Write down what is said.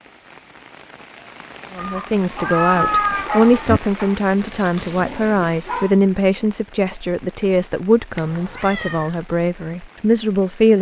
On her things to go out, only stopping from time to time to wipe her eyes with an impatient gesture at the tears that would come in spite of all her bravery. Miserable feeling